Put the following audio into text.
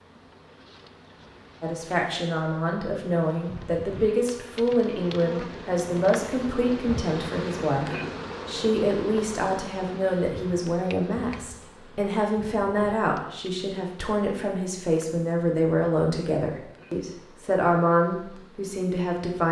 Satisfaction, Armand, of knowing that the biggest fool in England has the most complete contempt for his wife. She at least ought to have known that he was wearing a mask, and having found that out, she should have torn it from his face whenever they were alone together, said Armand, who seemed to have divined